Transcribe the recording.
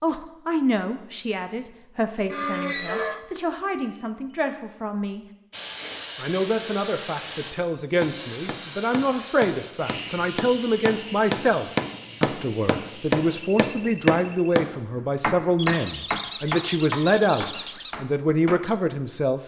Oh, I know," she added, her face turning pale, "that you're hiding something dreadful from me." "I know that's another fact that tells against me, but I'm not afraid of facts, and I tell them against myself." Afterwards, that he was forcibly dragged away from her by several men, and that she was led out, and that when he recovered himself,